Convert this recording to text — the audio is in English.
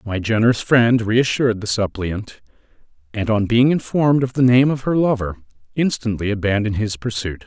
My generous friend reassured the suppliant, and on being informed of the name of her lover, instantly abandoned his pursuit.